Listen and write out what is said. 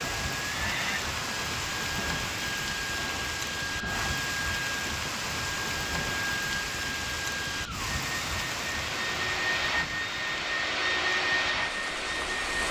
(no speech)